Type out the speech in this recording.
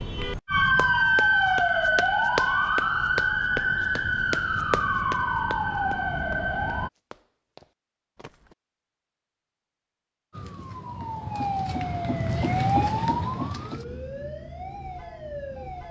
(no speech)